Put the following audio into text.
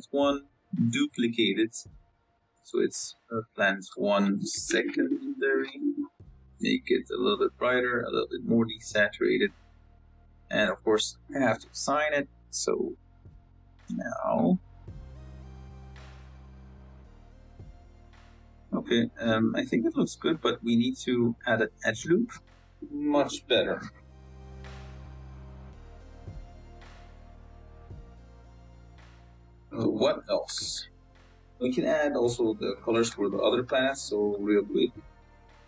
one duplicated, so it's plans 1 secondary. Make it a little bit brighter, a little bit more desaturated, and of course I have to assign it. So now, okay, I think it looks good, but we need to add an edge loop. Much better. What else? We can add also the colors for the other planets. So real quick,